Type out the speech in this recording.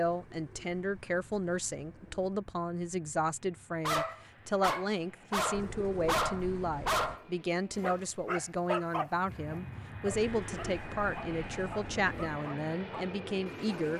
and tender, careful nursing told upon his exhausted frame, till at length he seemed to awake to new life, began to notice what was going on about him, was able to take part in a cheerful chat now and then, and became eager